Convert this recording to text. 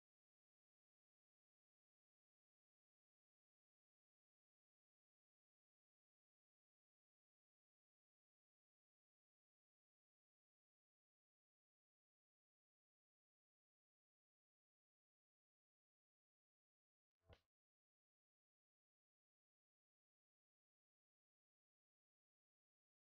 (no speech)